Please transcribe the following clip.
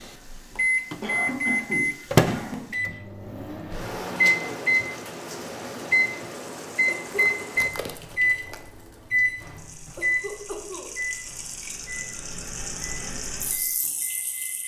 (no speech)